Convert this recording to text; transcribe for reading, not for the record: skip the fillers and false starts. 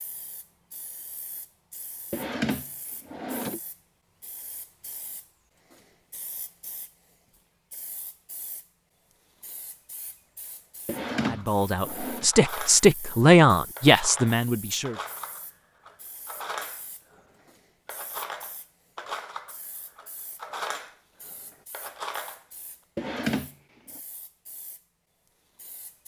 Dad bawled out, "Stick, stick, lay on." Yes, the man would be sure.